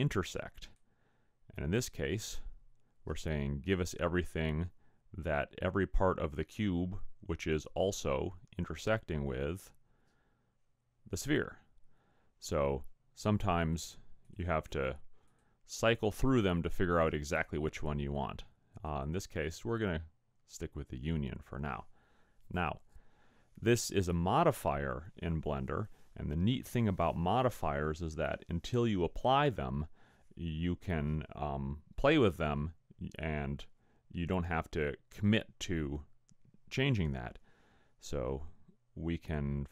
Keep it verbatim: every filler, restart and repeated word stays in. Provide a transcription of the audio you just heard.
intersect. And in this case, we're saying give us everything that every part of the cube which is also intersecting with the sphere. So sometimes you have to cycle through them to figure out exactly which one you want. Uh, in this case, we're going to stick with the union for now. Now, this is a modifier in Blender, and the neat thing about modifiers is that until you apply them, you can um, play with them, and you don't have to commit to changing that. So we can